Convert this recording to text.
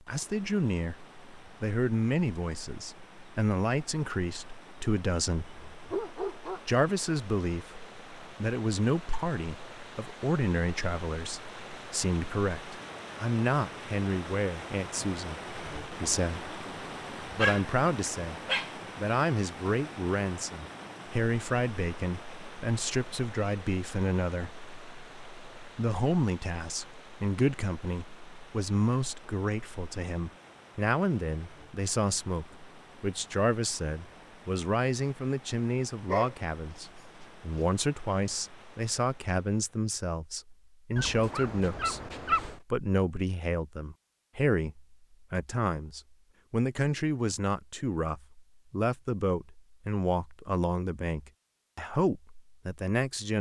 As they drew near, they heard many voices, and the lights increased to 12. Jarvis's belief that it was no party of ordinary travelers seemed correct. "I'm not Henry Ware, Aunt Susan," he said, "but I'm proud to say that I'm his great-grandson." Harry fried bacon and strips of dried beef in another. The homely task, in good company, was most grateful to him. Now and then they saw smoke, which Jarvis said was rising from the chimneys of log cabins, and once or twice they saw cabins themselves, in sheltered nooks, but nobody hailed them. Harry, at times, when the country was not too rough, left the boat and walked along the bank. "I hope that the next